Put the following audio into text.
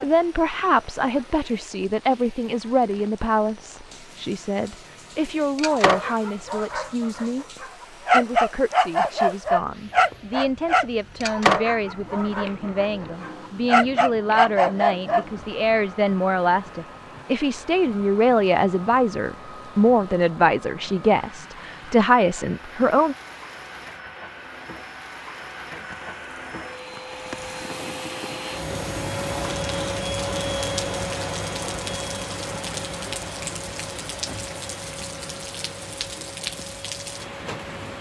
"Then perhaps I had better see that everything is ready in the palace," she said, "if your Royal Highness will excuse me." And with a curtsy she was gone. The intensity of tones varies with the medium conveying them, being usually louder at night because the air is then more elastic. If he stayed in Euralia as advisor, more than advisor, she guessed, to Hyacinth, her own